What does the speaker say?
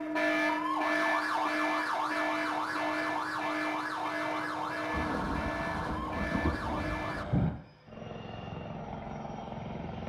(no speech)